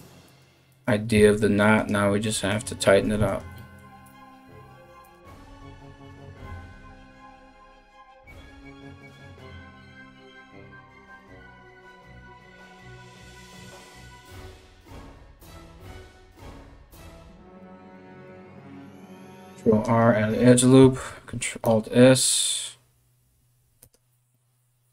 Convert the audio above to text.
idea of the knot. Now we just have to tighten it up. Control R, add the edge loop, Control Alt S.